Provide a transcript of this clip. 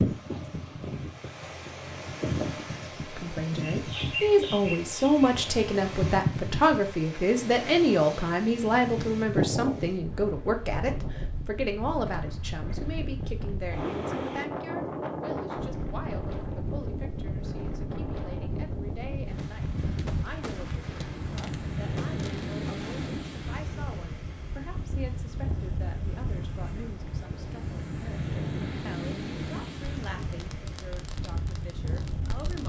complained Jay. "He's always so much taken up with that photography of his that any old time he's liable to remember something and go to work at it, forgetting all about his chums who may be kicking their heels in the backyard. Will is just wild over the bully pictures he is accumulating every day and night. I know a trick or two, Puff, that I wouldn't know of Wilbur if I saw one." Perhaps he had suspected that the others brought news of some struggling character. "Oh, you got through laughing," observed Dr. Fisher. "I'll remark